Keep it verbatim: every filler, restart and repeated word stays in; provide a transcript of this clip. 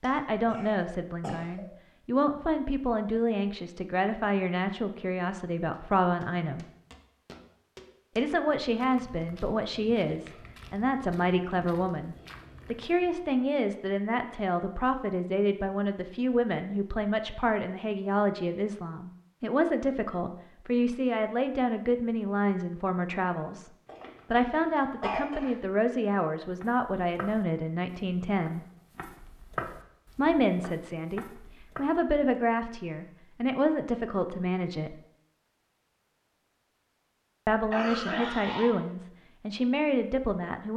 That I don't know, said Blenkiron. You won't find people unduly anxious to gratify your natural curiosity about Frau von Einem. It isn't what she has been, but what she is, and that's a mighty clever woman. The curious thing is that in that tale the prophet is aided by one of the few women who play much part in the hagiology of Islam. It wasn't difficult, for you see I had laid down a good many lines in former travels. But I found out that the Company of the Rosy Hours was not what I had known it in nineteen ten. My men, said Sandy, we have a bit of a graft here, and it wasn't difficult to manage it. Babylonish and Hittite ruins, and she married a diplomat who